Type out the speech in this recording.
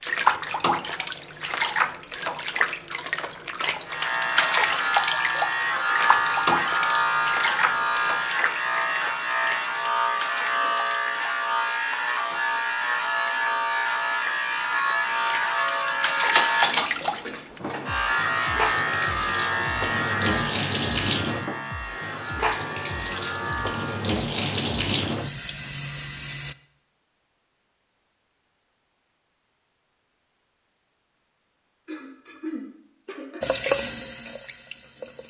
(no speech)